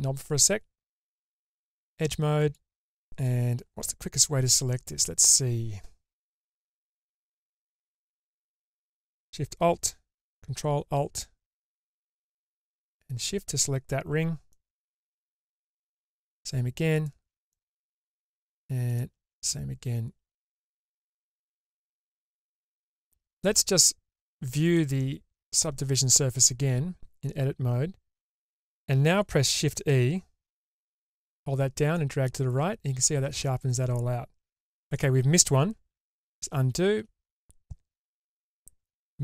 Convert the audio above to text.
knob for a sec. Edge mode. And what's the quickest way to select this? Let's see. Shift Alt, Control Alt, and Shift to select that ring. Same again. And same again. Let's just view the subdivision surface again in edit mode. And now press Shift E. Hold that down and drag to the right. And you can see how that sharpens that all out. Okay, we've missed one. Let's undo.